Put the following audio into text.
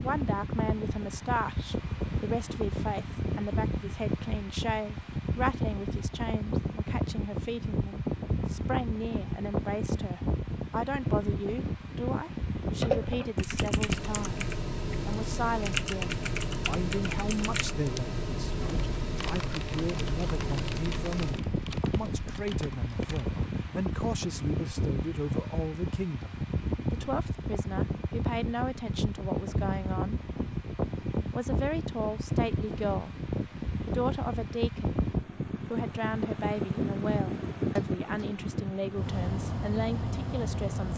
One dark man with a moustache, the rest of his face and the back of his head clean shaved, rattling with his chains and catching her feet in them, sprang near and embraced her. "I don't bother you, do I?" She repeated this several times, and was silent again. Finding how much they liked this sport, I procured another quantity from them, much greater than the former, and cautiously bestowed it over all the kingdom. The 12th prisoner, who paid no attention to what was going on, was a very tall, stately girl, the daughter of a deacon who had drowned her baby in a well, of the uninteresting legal terms, and laying particular stress on